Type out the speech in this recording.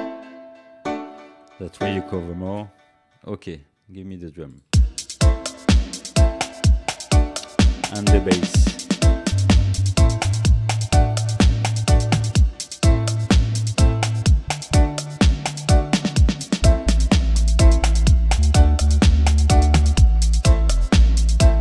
That's why you cover more. Okay, give me the drum. And the bass.